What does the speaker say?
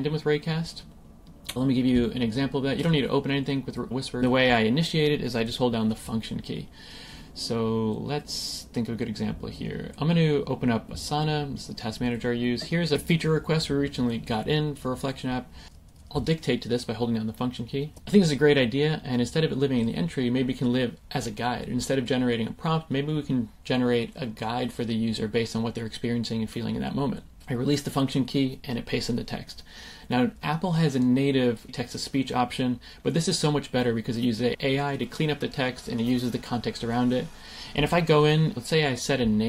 with Raycast. Let me give you an example of that. You don't need to open anything with Whisper. The way I initiate it is I just hold down the function key. So let's think of a good example here. I'm going to open up Asana. This is the task manager I use. Here's a feature request we recently got in for Reflection app. I'll dictate to this by holding down the function key. I think this is a great idea, and instead of it living in the entry, maybe it can live as a guide. Instead of generating a prompt, maybe we can generate a guide for the user based on what they're experiencing and feeling in that moment. I release the function key and it pastes in the text. Now, Apple has a native text-to-speech option, but this is so much better because it uses AI to clean up the text and it uses the context around it. And if I go in, let's say I set a name